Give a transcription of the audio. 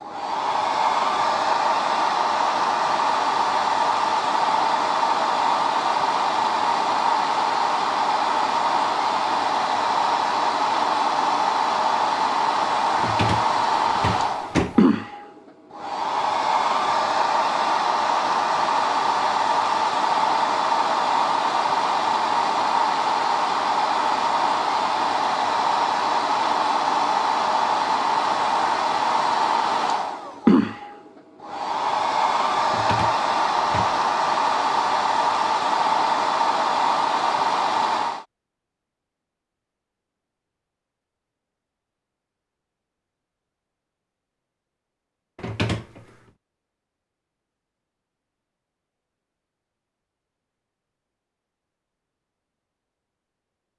(no speech)